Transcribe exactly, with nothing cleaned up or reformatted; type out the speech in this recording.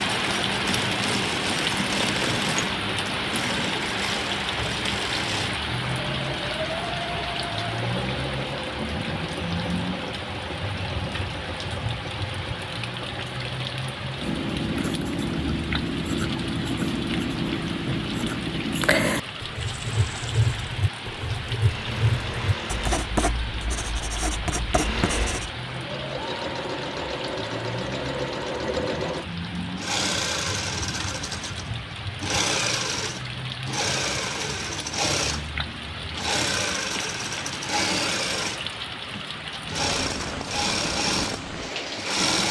(no speech)